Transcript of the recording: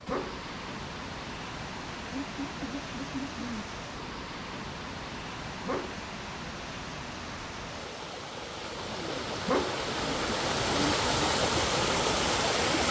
(no speech)